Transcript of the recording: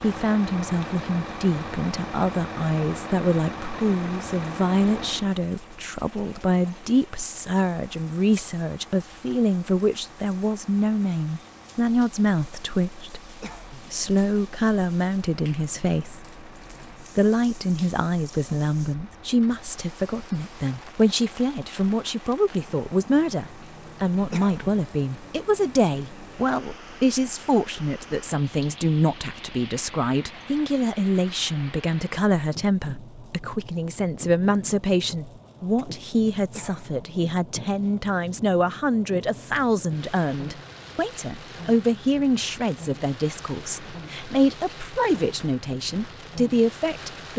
He found himself looking deep into other eyes that were like pools of violet shadow, troubled by a deep surge and resurge of feeling for which there was no name. Lanyard's mouth twitched. Slow colour mounted in his face. The light in his eyes was lambent. She must have forgotten it then, when she fled from what she probably thought was murder, and what might well have been. It was a day. Well, it is fortunate that some things do not have to be described. Singular elation began to colour her temper, a quickening sense of emancipation. What he had suffered, he had 10 times, no, 100, 1,000 earned. Waiter, overhearing shreds of their discourse, made a private notation to the effect